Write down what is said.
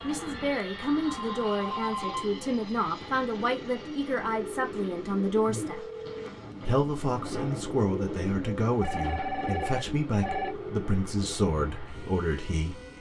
Mrs. Barry, coming to the door in answer to a timid knock, found a white-lipped, eager-eyed suppliant on the doorstep. "Tell the fox and the squirrel that they are to go with you, and fetch me back the prince's sword," ordered he.